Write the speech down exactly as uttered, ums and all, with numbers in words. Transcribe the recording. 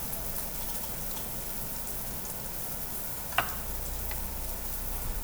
(no speech)